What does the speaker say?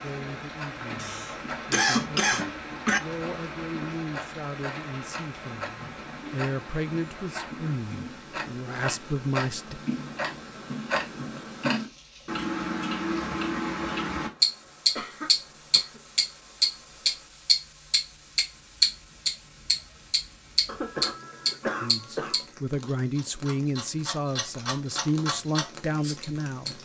Created in Canada with an effort. Law again means shrouded in sea foam, air pregnant with spring, and rasp of my stick. With a grindy swing and seesaw of sound, the steamer slunk down the canal.